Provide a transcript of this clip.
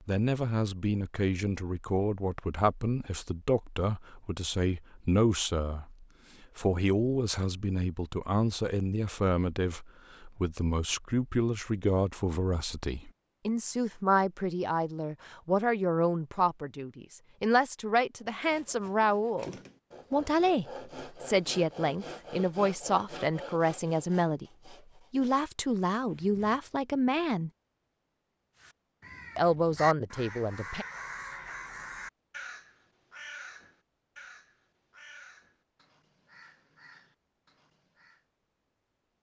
There never has been occasion to record what would happen if the doctor were to say "No, sir," for he always has been able to answer in the affirmative with the most scrupulous regard for veracity. In sooth, my pretty idler, what are your own proper duties, unless to write to the handsome Raoul? "Montalais," said she at length, in a voice soft and caressing as a melody, "you laugh too loud, you laugh like a man." Elbows on the table and a pen.